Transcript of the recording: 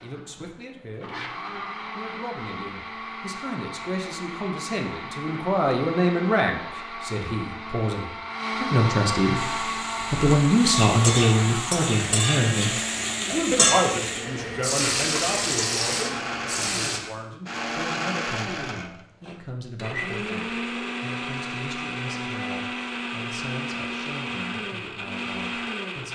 He looked swiftly at her, and at Robin again. "His Highness graciously condescended to inquire your name and rank," said he, pausing. "No, trustee, but the one you saw on the day when you parted from Harrigan." "A little bit of harvest. You should go unattended afterwards, Walter," said Warrington. "He comes in about 4 days. When it comes to Mr. and Mrs. Hall, and the signs have shown him